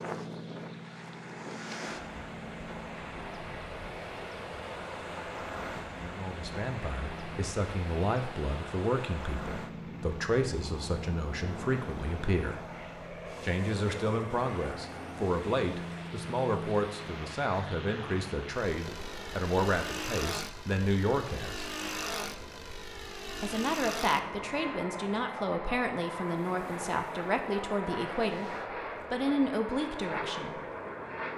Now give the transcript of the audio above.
This vampire is sucking the lifeblood of the working people, though traces of such a notion frequently appear. Changes are still in progress, for of late, the smaller ports to the south have increased their trade at a more rapid pace than New York has. As a matter of fact, the trade winds do not flow apparently from the north and south directly toward the equator, but in an oblique direction.